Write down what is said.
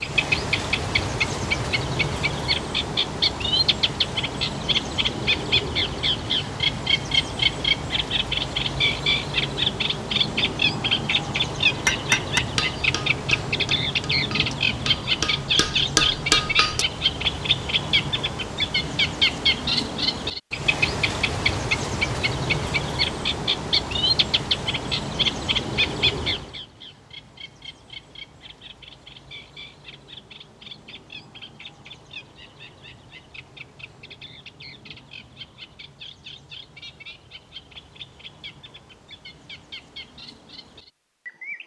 (no speech)